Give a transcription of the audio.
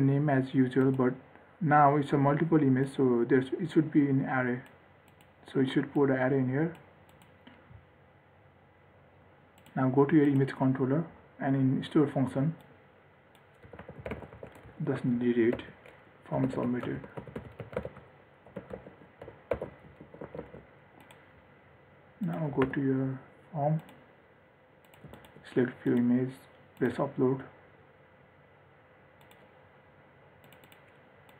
name as usual, but now it's a multiple image, so it should be in array. So you should put an array in here. Now go to your image controller and in store function, doesn't delete, form submitted. Now go to your form, select few images, press upload.